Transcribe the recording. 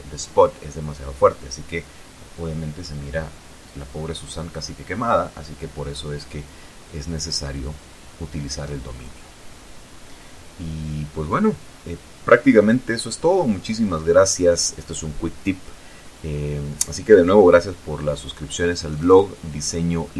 el spot es demasiado fuerte, así que obviamente se mira la pobre Susan casi que quemada, así que por eso es que es necesario utilizar el dominio. Y pues bueno, prácticamente eso es todo. Muchísimas gracias. Esto es un quick tip. Así que de nuevo, gracias por las suscripciones al blog Diseño